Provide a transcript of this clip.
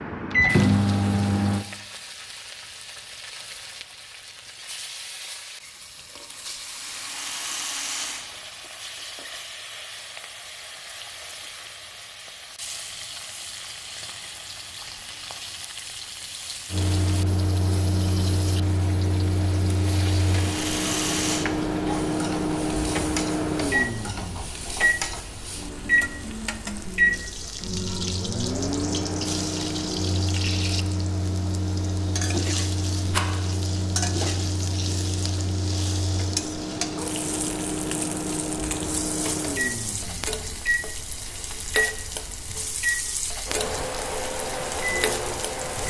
(no speech)